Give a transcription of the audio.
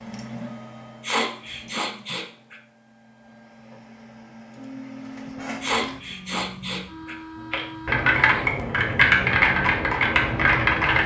(no speech)